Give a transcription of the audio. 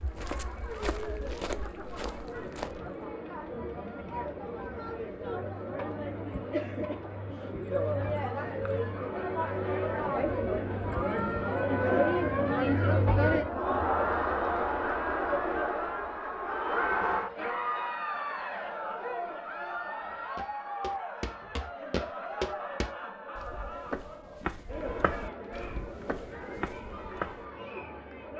(no speech)